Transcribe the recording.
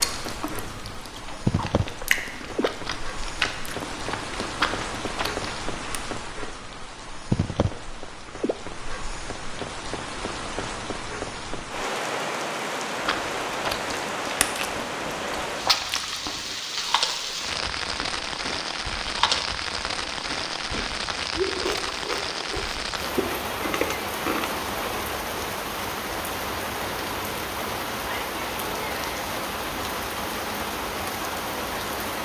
(no speech)